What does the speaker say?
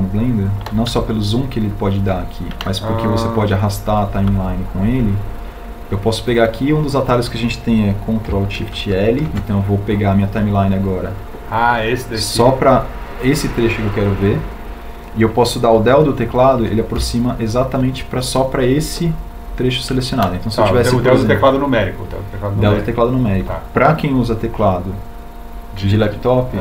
no Blender, não só pelo zoom que ele pode dar aqui, mas porque você pode arrastar a timeline com ele. Eu posso pegar aqui, um dos atalhos que a gente tem é Ctrl+Shift+L, então eu vou pegar a minha timeline agora. Esse daqui. Só para esse trecho que eu quero ver. E eu posso dar o del do teclado, ele aproxima exatamente só para esse trecho selecionado. Então se eu tivesse, o del do teclado numérico. Del do teclado numérico. Para quem usa teclado de laptop,